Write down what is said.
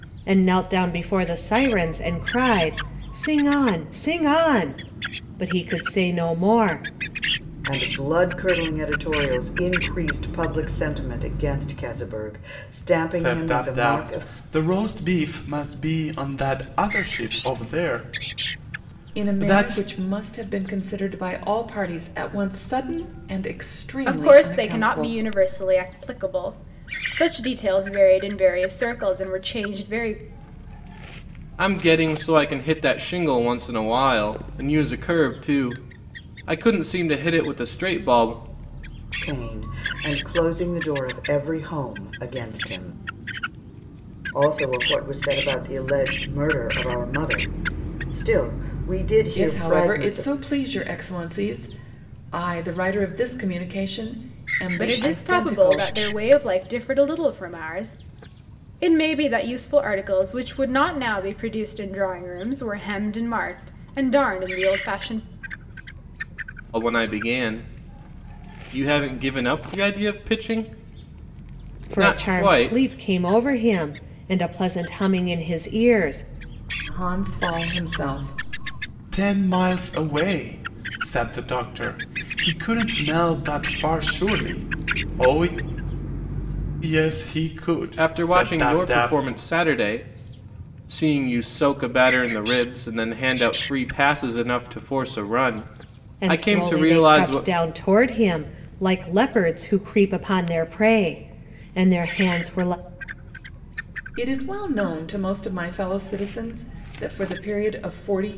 and knelt down before the Sirens and cried, "Sing on, sing on!" But he could say no more. And blood-curdling editorials increased public sentiment against Keseberg, stamping him with the mark of... The roast beef must be on that other ship over there. In a manner which must have been considered by all parties at once sudden and extremely Of course they cannot be universally applicable. Such details varied in various circles and were changed very... I'm getting so I can hit that shingle once in a while, and use a curve too. I couldn't seem to hit it with a straight bulb. Pain, and closing the door of every home against him. Also of what was said about the alleged murder of our mother. Still, we did hear fragments. If, however, it so please your excellencies, I, the writer of this communication, am but it is probable that their way of life differed a little from ours. It may be that useful articles which would not now be produced in drawing rooms were hemmed and marked and darned in the old-fashioned... When I began, you haven't given up the idea of pitching? For not a charmed quite. Sleep came over him, and a pleasant humming in his ears. Hans Pfaall himself. 10 miles away, said the doctor. He couldn't smell that far, surely. Oh, yes, he could. After watching your performance Saturday, seeing you soak a batter in the ribs and then hand out free passes enough to force a run, and I came to realize they crept down toward him, like leopards who creep upon their prey, and their hands were like... It is well known to most of my fellow citizens that for the period of 40